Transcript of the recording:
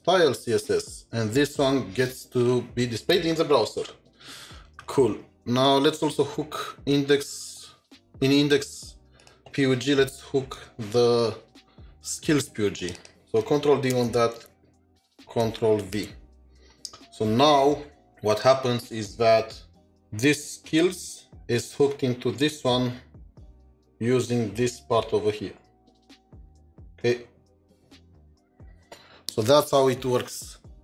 style CSS, and this one gets to be displayed in the browser. Cool. Now let's also hook index PUG. Let's hook the skills PUG. So Control D on that, Control V. So now what happens is that this skills is hooked into this one using this part over here. Okay. So that's how it works